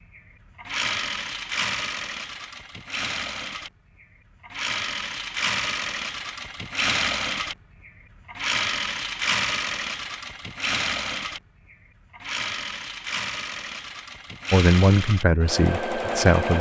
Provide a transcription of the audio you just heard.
More than one confederacy south of